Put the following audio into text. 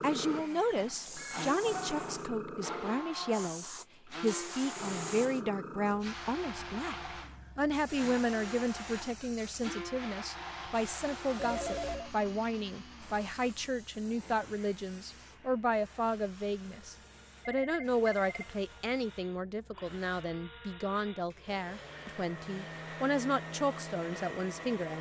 As you will notice, Johnny Chuck's coat is brownish yellow. His feet are very dark brown, almost black. Unhappy women are given to protecting their sensitiveness by cynical gossip, by whining, by high church and New Thought religions, or by a fog of vagueness. But I don't know whether I could play anything more difficult now than Begone Dull Care, 20. One has not chalkstones at one's finger ends.